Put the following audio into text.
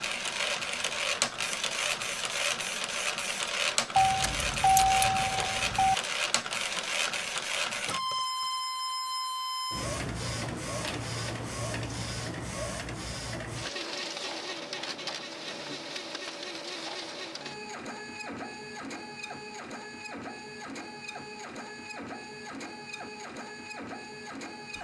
(no speech)